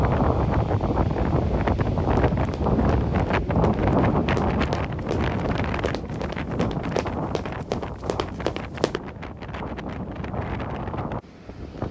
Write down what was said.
(no speech)